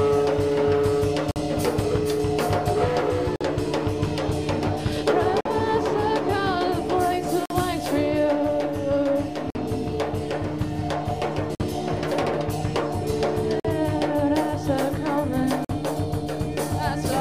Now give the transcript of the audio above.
(no speech)